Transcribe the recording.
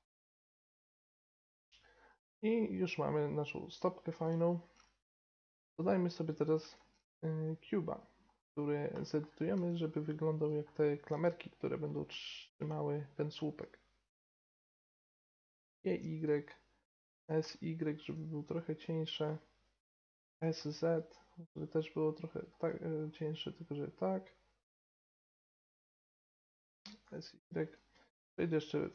I już mamy naszą stopkę fajną. Dodajmy sobie teraz cube'a, który zedytujemy, żeby wyglądał jak te klamerki, które będą trzymały ten słupek. Y, SY, żeby był trochę cieńsze. SZ, żeby też było trochę cieńsze, tylko że tak. SY. Przejdę jeszcze